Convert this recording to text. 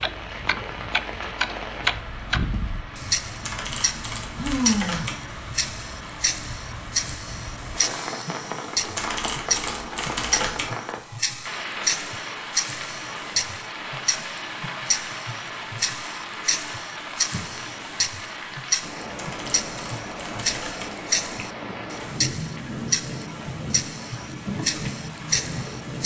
(no speech)